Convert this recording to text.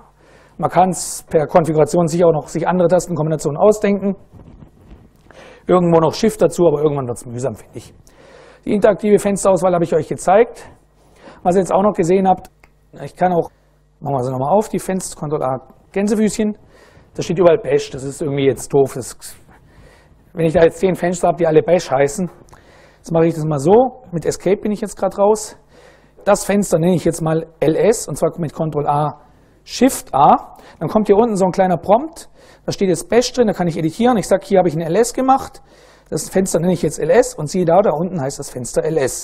Man kann es per Konfiguration sicher auch noch sich andere Tastenkombinationen ausdenken. Irgendwo noch Shift dazu, aber irgendwann wird es mühsam, finde ich. Die interaktive Fensterauswahl habe ich euch gezeigt. Was ihr jetzt auch noch gesehen habt, ich kann auch, machen wir sie nochmal auf, die Fenster, Ctrl-A, Gänsefüßchen. Da steht überall Bash, das ist irgendwie jetzt doof. Wenn ich da jetzt 10 Fenster habe, die alle Bash heißen, jetzt mache ich das mal so, mit Escape bin ich jetzt gerade raus. Das Fenster nenne ich jetzt mal LS, und zwar mit Ctrl-A, Shift-A. Dann kommt hier unten so ein kleiner Prompt, da steht jetzt Bash drin, da kann ich editieren. Ich sage, hier habe ich ein LS gemacht. Das Fenster nenne ich jetzt LS und siehe da unten heißt das Fenster LS.